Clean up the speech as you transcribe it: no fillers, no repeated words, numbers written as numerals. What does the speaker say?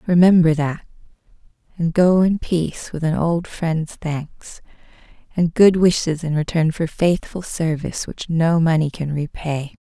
Remember that, and go in peace with an old friend's thanks, and good wishes in return for faithful service which no money can repay.